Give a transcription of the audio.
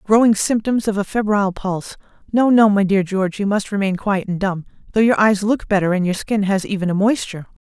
Growing symptoms of a febrile pulse. No, my dear George, you must remain quiet and dumb, though your eyes look better and your skin has even a moisture.